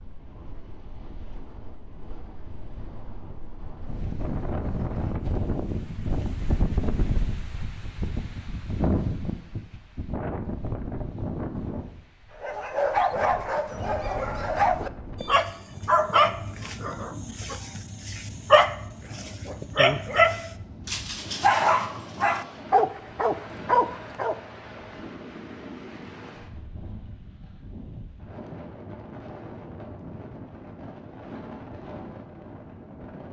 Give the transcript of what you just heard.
(no speech)